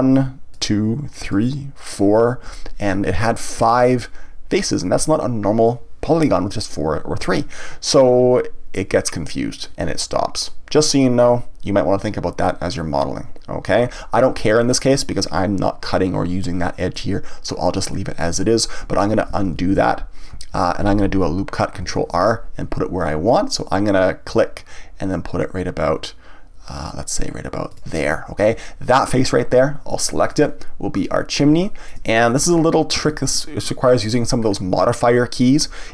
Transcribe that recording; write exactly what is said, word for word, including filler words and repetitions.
one, two, three, four, and it had five faces, and that's not a normal polygon with just four or three. So it gets confused and it stops. Just so you know, you might want to think about that as you're modeling, okay? I don't care in this case because I'm not cutting or using that edge here, so I'll just leave it as it is, but I'm gonna undo that. Uh, and I'm going to do a loop cut, control R, and put it where I want. So I'm going to click and then put it right about, uh, let's say right about there, okay? That face right there, I'll select it, will be our chimney. And this is a little trick. This requires using some of those modifier keys.